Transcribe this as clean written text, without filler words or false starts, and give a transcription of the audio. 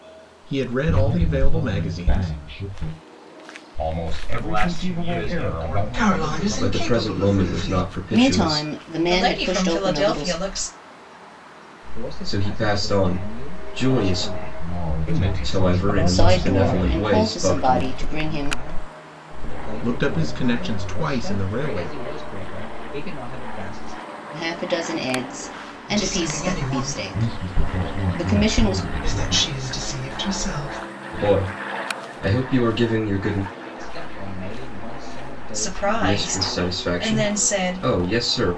He had read all the available magazines. Almost every conceivable error. Caroline is but the present moment was not propitious. Meantime, the man had pushed open the little... So he passed on, joyous, however, in a most benevolent way, somebody to bring him. Looked up his connections twice in the railway. Half a dozen eggs and a piece of beefsteak. The commission was... Is that she has deceived herself? Boy, I hope you are giving your good... Surprised, and then said, "Oh, yes, sir."